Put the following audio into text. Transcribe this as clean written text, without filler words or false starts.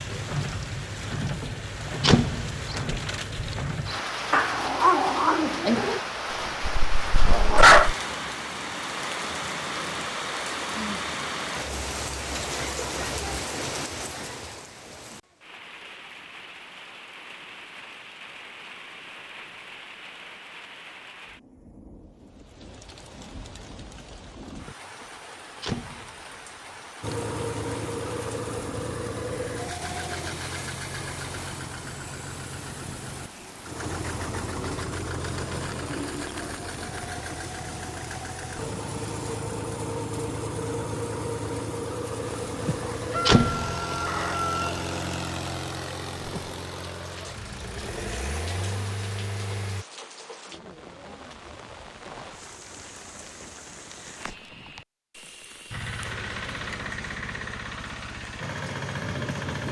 (no speech)